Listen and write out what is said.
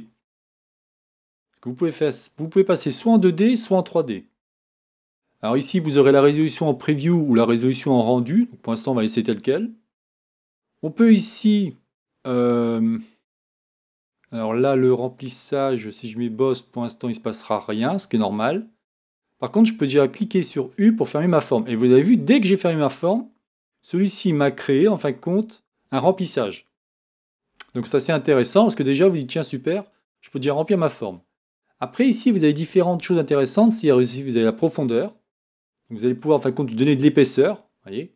Vous pouvez passer soit en 2D, soit en 3D. Alors ici, vous aurez la résolution en preview ou la résolution en rendu. Donc pour l'instant, on va laisser tel quel. On peut ici... alors là, le remplissage, si je mets boss, pour l'instant, il ne se passera rien, ce qui est normal. Par contre, je peux déjà cliquer sur U pour fermer ma forme. Et vous avez vu, dès que j'ai fermé ma forme, celui-ci m'a créé, en fin de compte, un remplissage. Donc c'est assez intéressant, parce que déjà, vous dites, tiens, super, je peux déjà remplir ma forme. Après, ici, vous avez différentes choses intéressantes. C'est-à-dire ici, vous avez la profondeur. Donc, vous allez pouvoir, en fin de compte, donner de l'épaisseur. Voyez.